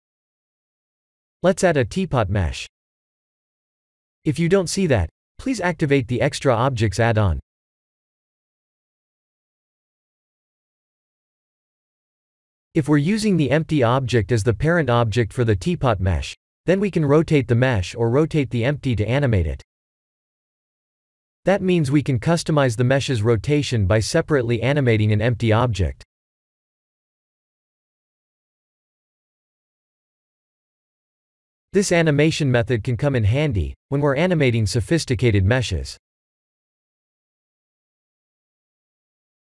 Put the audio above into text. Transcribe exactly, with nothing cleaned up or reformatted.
Let's add a teapot mesh. If you don't see that, please activate the Extra Objects add-on. If we're using the empty object as the parent object for the teapot mesh, then we can rotate the mesh or rotate the empty to animate it. That means we can customize the mesh's rotation by separately animating an empty object. This animation method can come in handy when we're animating sophisticated meshes.